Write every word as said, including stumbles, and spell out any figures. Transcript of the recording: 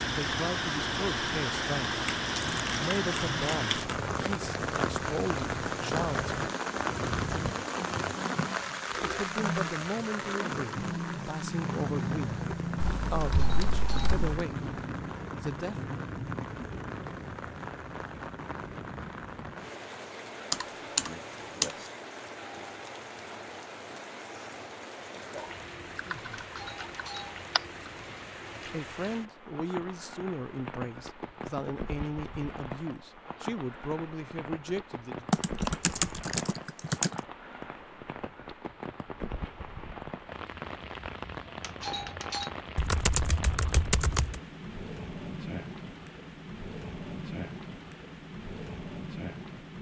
They tried to destroy Kay's tank, made us a bomb, hiss, scold, shout. It had been but a momentary break, passing over wind, out of which had awakened the death. A friend wearies sooner in praise than an enemy in abuse. She would probably have rejected it.